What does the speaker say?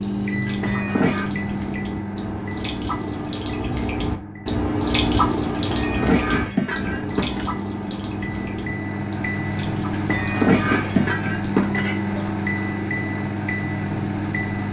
(no speech)